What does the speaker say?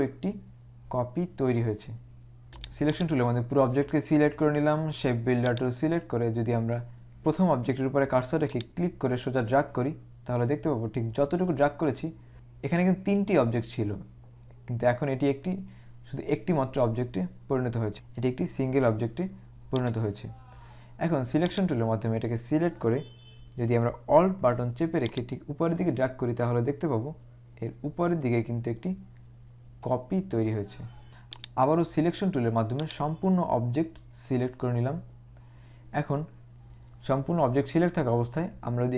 একটি কপি তৈরি হয়েছে। সিলেকশন টুলের মধ্যে পুরো অবজেক্টকে সিলেক্ট করে নিলাম। শেপ বিল্ডার টুল সিলেক্ট করে যদি আমরা প্রথম অবজেক্টের উপরে কার্সর রেখে ক্লিক করে সোজা ড্র্যাগ করি তাহলে দেখতে পাবো ঠিক যতটুকু ড্র্যাগ করেছি এখানে কিন্তু 3টি অবজেক্ট ছিল, কিন্তু এখন এটি শুধু একটি মাত্র অবজেক্টে পরিণত হয়েছে, এটি একটি সিঙ্গেল অবজেক্টে পরিণত হয়েছে। এখন সিলেকশন টুলের মাধ্যমে এটাকে সিলেক্ট করে যদি আমরা অল্ট বাটন চেপে রেখে ঠিক উপরের দিকে ড্র্যাগ করি তাহলে দেখতে পাবো এর উপরের দিকে কিন্তু একটি কপি তৈরি হয়েছে। আবারও সিলেকশন টুলের মাধ্যমে সম্পূর্ণ অবজেক্ট সিলেক্ট করে নিলাম। এখন সম্পূর্ণ অবজেক্ট সিলেক্ট থাকা অবস্থায় আমরা যদি